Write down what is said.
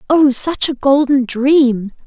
Oh, such a golden dream!